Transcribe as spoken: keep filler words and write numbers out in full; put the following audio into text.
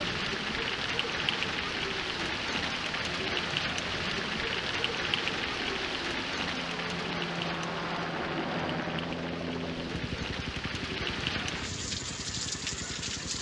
(no speech)